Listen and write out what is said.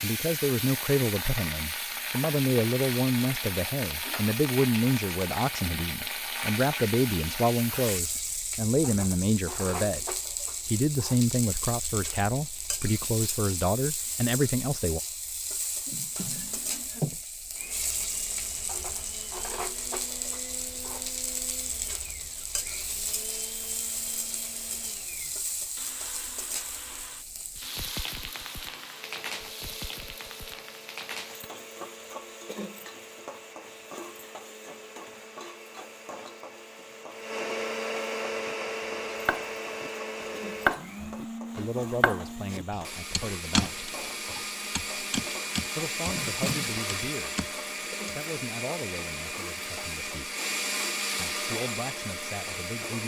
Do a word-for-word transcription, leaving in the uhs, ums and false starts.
and because there was no cradle to put him in, the mother made a little warm nest of the hay in the big wooden manger where the oxen had eaten, and wrapped the baby in swaddling clothes, and laid him in the manger for a bed. He did the same thing with crops for his cattle, pretty clothes for his daughters, and everything else they wanted. The little brother was playing about at the foot of the mount. Little Fawn could hardly believe his ears. That wasn't at all the way the master was accustomed to speak. The old blacksmith sat with a big